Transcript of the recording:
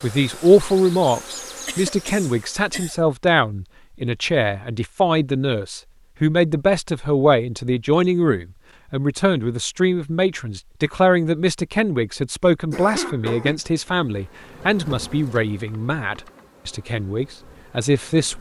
With these awful remarks, Mr. Kenwigs sat himself down in a chair and defied the nurse, who made the best of her way into the adjoining room and returned with a stream of matrons declaring that Mr. Kenwigs had spoken blasphemy against his family and must be raving mad. Mr. Kenwigs, as if this